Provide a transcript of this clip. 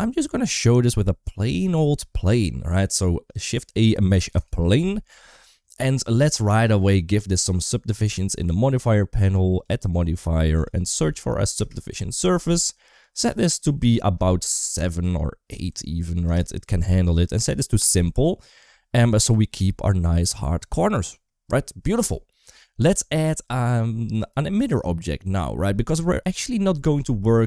I'm just going to show this with a plain old plane, right? So Shift A, mesh a plane. And let's right away give this some subdivisions in the modifier panel, add the modifier and search for a subdivision surface. Set this to be about 7 or 8 even, right? It can handle it, and set this to simple. So we keep our nice hard corners, right? Beautiful. Let's add an emitter object now, right? Because we're actually not going to work